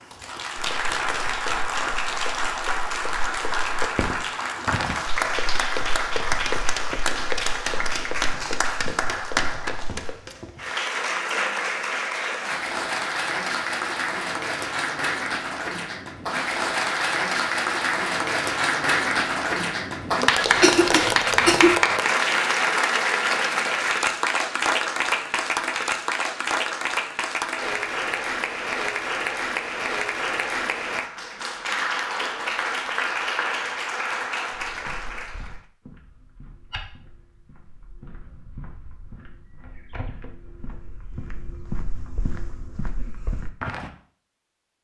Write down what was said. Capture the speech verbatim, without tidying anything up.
(no speech)